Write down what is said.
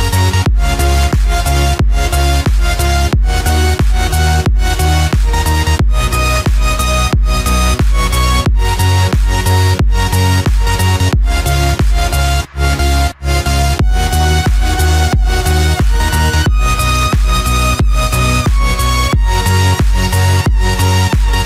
(no speech)